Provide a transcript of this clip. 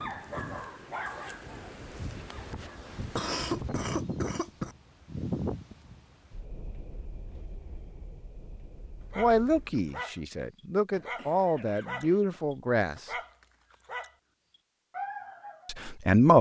"Why, looky," she said. "Look at all that beautiful grass." And Mo